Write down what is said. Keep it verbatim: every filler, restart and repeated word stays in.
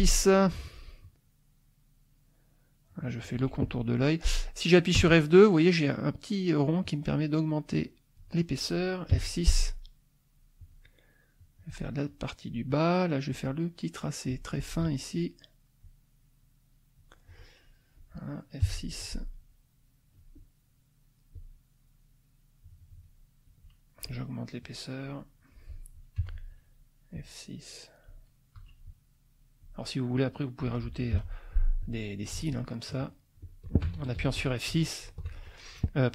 Voilà, je fais le contour de l'œil. Si j'appuie sur F deux, vous voyez, j'ai un petit rond qui me permet d'augmenter l'épaisseur. F six. Je vais faire la partie du bas. Là, je vais faire le petit tracé très fin ici. Voilà, F six. J'augmente l'épaisseur. F six. Alors si vous voulez, après vous pouvez rajouter des, des cils hein, comme ça, en appuyant sur F six. Euh,